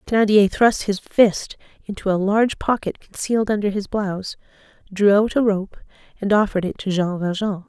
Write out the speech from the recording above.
Thénardier thrust his fist into a large pocket concealed under his blouse, drew out a rope, and offered it to Jean Valjean.